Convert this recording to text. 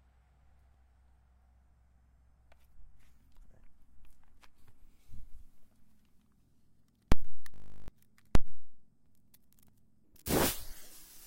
(no speech)